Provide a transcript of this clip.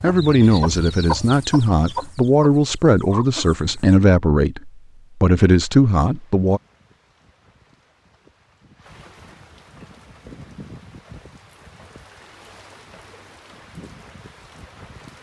Everybody knows that if it is not too hot, the water will spread over the surface and evaporate. But if it is too hot, the water